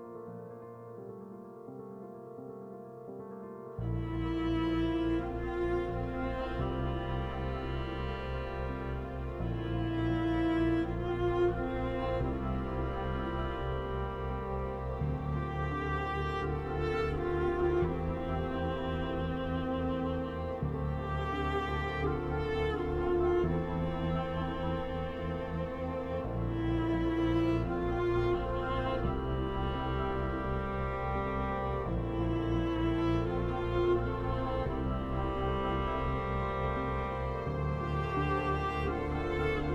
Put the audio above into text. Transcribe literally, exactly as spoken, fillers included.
(no speech)